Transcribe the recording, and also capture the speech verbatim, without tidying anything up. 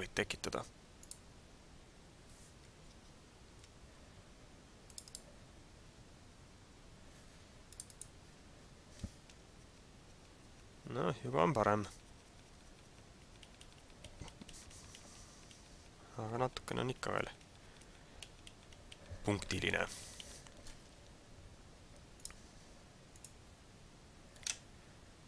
võid tekitada. No, juba on parem. Aga natukene on ikka veel punktiline.